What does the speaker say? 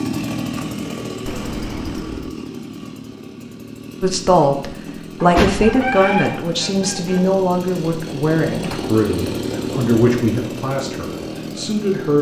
Stalled, like a faded garment which seems to be no longer worth wearing. Under which we have classed her, suited her